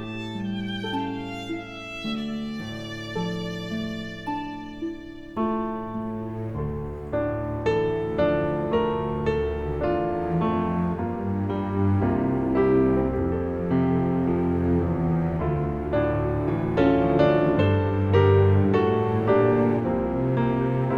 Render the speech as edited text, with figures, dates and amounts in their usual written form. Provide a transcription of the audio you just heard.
(no speech)